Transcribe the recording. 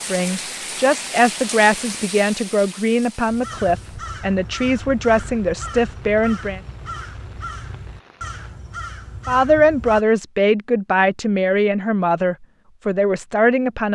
spring, just as the grasses began to grow green upon the cliff, and the trees were dressing their stiff, barren branches. Father and brothers bade good-bye to Mary and her mother, for they were starting upon